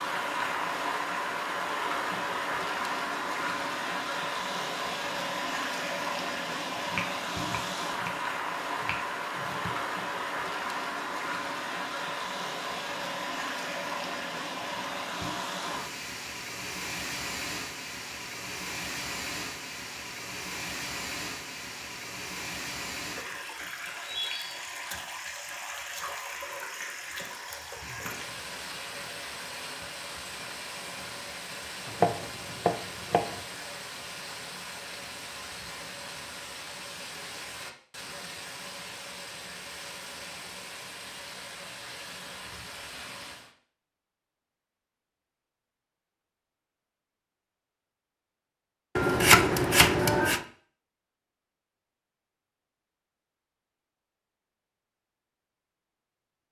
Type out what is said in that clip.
(no speech)